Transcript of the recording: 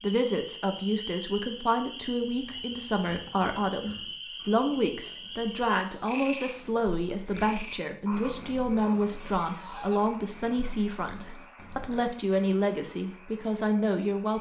The visits of Eustace were confined to a week in the summer or autumn. Long weeks that dragged almost as slowly as the bath chair in which the old man was drawn along the sunny seafront. Not left you any legacy, because I know you're well